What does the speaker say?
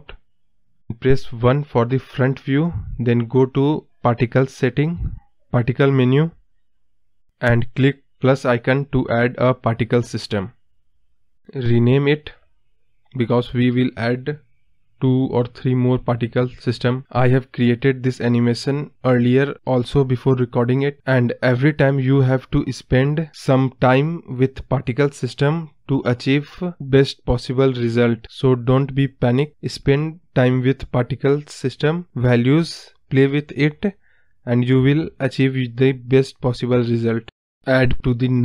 Press 1 for the front view, then go to particle setting, particle menu, and click plus icon to add a particle system. Rename it because we will add 2 or 3 more particle system. I have created this animation earlier also before recording it, and every time you have to spend some time with particle system to achieve best possible result. So don't be panic, spend time with particle system values, play with it, and you will achieve the best possible result. Add to the